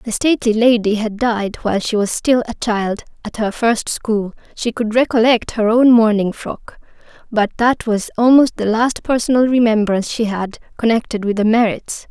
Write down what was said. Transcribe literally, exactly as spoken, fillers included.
The stately lady had died while she was still a child at her first school. She could recollect her own mourning frock, but that was almost the last personal remembrance she had connected with the Merritts.